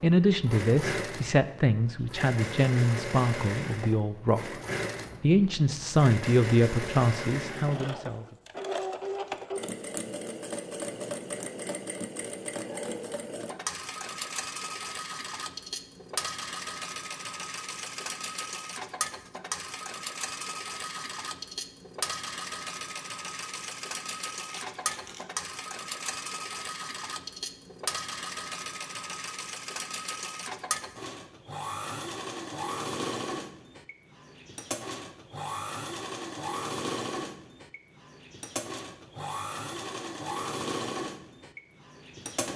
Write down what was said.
In addition to this, he set things which had the genuine sparkle of the old rock. The ancient society of the upper classes held themselves.